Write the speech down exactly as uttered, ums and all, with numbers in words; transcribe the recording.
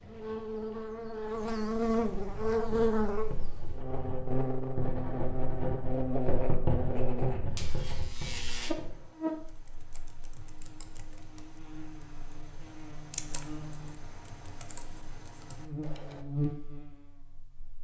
(no speech)